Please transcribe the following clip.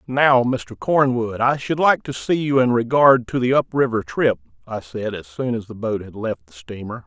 "Now, Mr. Cornwood, I should like to see you in regard to the upriver trip," I said as soon as the boat had left the steamer.